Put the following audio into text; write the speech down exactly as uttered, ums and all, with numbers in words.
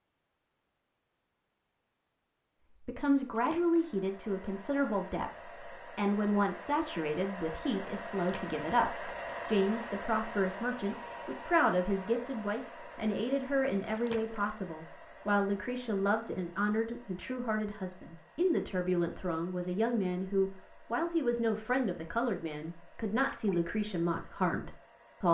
becomes gradually heated to a considerable depth, and when once saturated with heat is slow to give it up. James, the prosperous merchant, was proud of his gifted wife and aided her in every way possible, while Lucretia loved and honored the true-hearted husband. In the turbulent throng was a young man who, while he was no friend of the colored man, could not see Lucretia Mott harmed.